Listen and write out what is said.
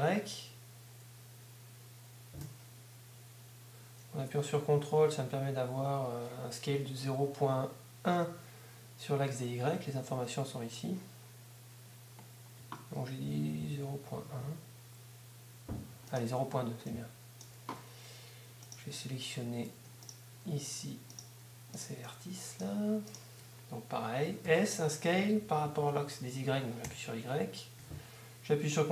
En appuyant sur CTRL, ça me permet d'avoir un scale de 0.1 sur l'axe des Y. Les informations sont ici. Donc j'ai dit 0.1. Allez, 0.2, c'est bien. Je vais sélectionner ici ces vertices là. Donc pareil, S, un scale par rapport à l'axe des Y, donc j'appuie sur Y. J'appuie sur